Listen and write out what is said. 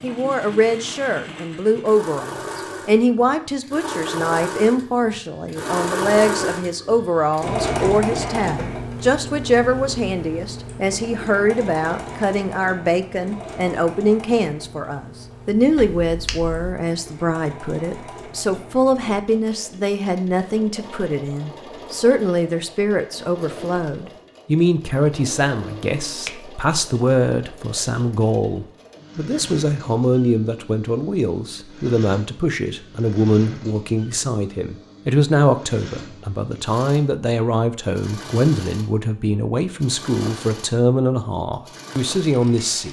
He wore a red shirt and blue overalls, and he wiped his butcher's knife impartially on the legs of his overalls or his towel, just whichever was handiest, as he hurried about cutting our bacon and opening cans for us. The newlyweds were, as the bride put it, so full of happiness they had nothing to put it in. Certainly their spirits overflowed. You mean Carroty Sam, I guess. Pass the word for Sam Gall. But this was a harmonium that went on wheels, with a man to push it and a woman walking beside him. It was now October, and by the time that they arrived home, Gwendolyn would have been away from school for a term and a half. She was sitting on this seat,